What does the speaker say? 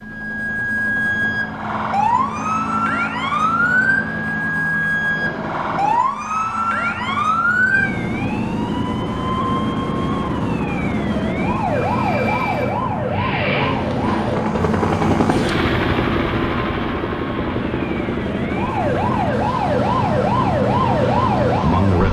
(no speech)